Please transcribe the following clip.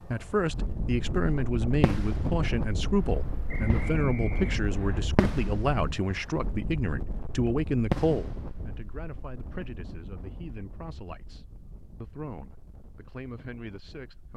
At first, the experiment was made with caution and scruple, and the venerable pictures were discreetly allowed to instruct the ignorant, to awaken the cold, and to gratify the prejudices of the heathen proselytes. The throne, the claim of Henry VI